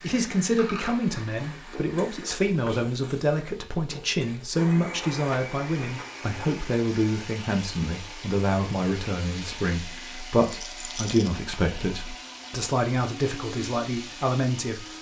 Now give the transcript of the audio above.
It is considered becoming to men, but it robs its female owners of the delicate pointed chin so much desired by women. I hope they will do the thing handsomely and allow of my return in the spring, but I do not expect it. To sliding out of difficulties like the Alimentive